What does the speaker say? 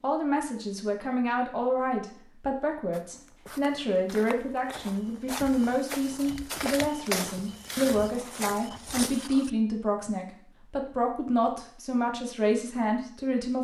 All the messages were coming out all right, but backwards. Naturally, the reproduction would be from the most recent to the less recent in the worker's life and bit deeply into Brock's neck. But Brock would not so much as raise his hand to rid him of